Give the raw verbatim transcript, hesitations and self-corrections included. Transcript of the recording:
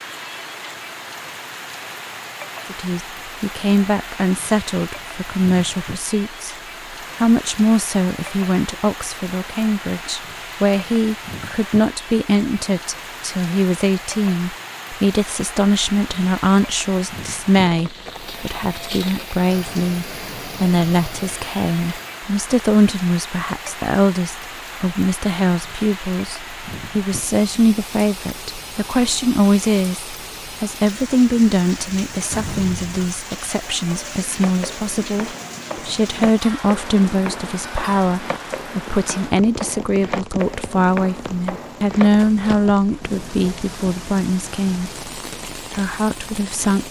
He came back unsettled for commercial pursuits. How much more so if he went to Oxford or Cambridge, where he could not be entered till he was eighteen. Edith's astonishment and her Aunt Shaw's dismay would have to be met bravely when their letters came. Mister Thornton was perhaps the eldest of Mister Hale's pupils. He was certainly the favourite. The question always is, has everything been done to make the sufferings of these exceptions as small as possible? She had heard him often boast of his power of putting any disagreeable thought far away from him. She had known how long it would be before the brightness came. Her heart would have sunk